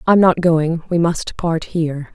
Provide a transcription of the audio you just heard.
I'm not going. We must part here.